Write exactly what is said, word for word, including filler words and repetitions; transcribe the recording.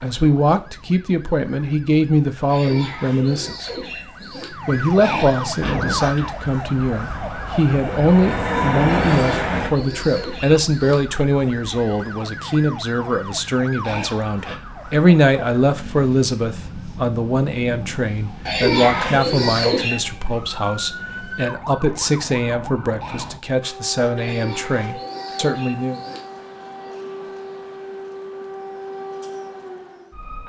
As we walked to keep the appointment, he gave me the following reminiscence. When he left Boston and decided to come to New York, he had only money enough for the trip. Edison, barely twenty-one years old, was a keen observer of the stirring events around him. Every night I left for Elizabeth on the one A M train and walked half a mile to Mister Pope's house and up at six A M for breakfast to catch the seven A M train. Certainly knew.